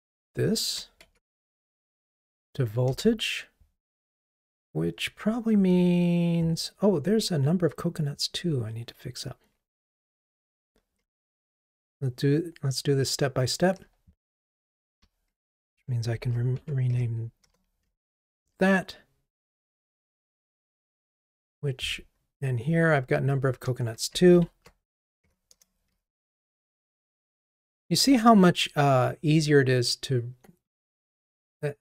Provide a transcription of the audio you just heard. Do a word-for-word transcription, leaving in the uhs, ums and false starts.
this to voltage, which probably means, oh, there's a number of coconuts too I need to fix up. Let's do, let's do this step by step. Which means I can re rename that. Which, and here I've got number of coconuts too. You see how much uh, easier it is to,